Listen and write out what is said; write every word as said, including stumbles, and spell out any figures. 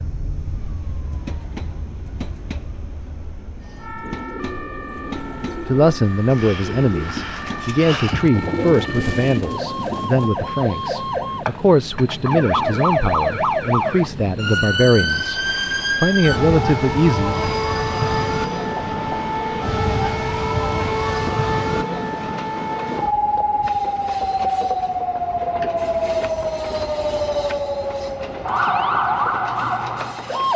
To lessen the number of his enemies, he began to treat first with the Vandals, then with the Franks, a course which diminished his own power and increased that of the barbarians. Finding it relatively easy